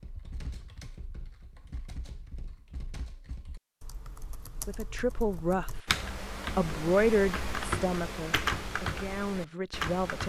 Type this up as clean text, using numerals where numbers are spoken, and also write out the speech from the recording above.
With a triple ruff, a broidered stomacher, a gown of rich velvet